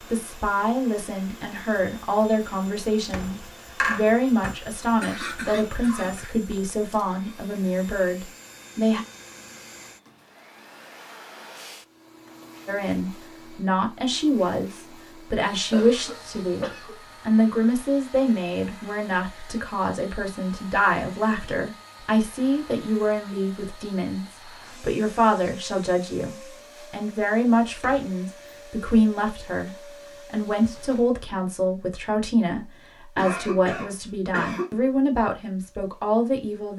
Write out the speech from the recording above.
The spy listened and heard all their conversation, very much astonished that a princess could be so fond of a mere bird. They therein, not as she was, but as she wished to be, and the grimaces they made were enough to cause a person to die of laughter. I see that you were in league with demons, but your father shall judge you. And very much frightened, the queen left her, and went to hold counsel with Troutina as to what was to be done. Everyone about him spoke all the evil